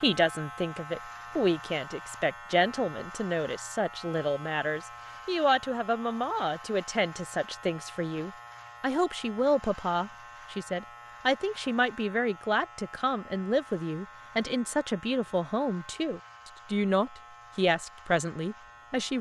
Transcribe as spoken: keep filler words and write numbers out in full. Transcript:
He doesn't think of it. We can't expect gentlemen to notice such little matters. You ought to have a mamma to attend to such things for you." "I hope she will, Papa," she said. "I think she might be very glad to come and live with you, and in such a beautiful home, too." "Do you not?" he asked presently, as she